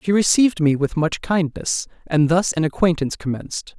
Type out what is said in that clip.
He received me with much kindness, and thus an acquaintance commenced.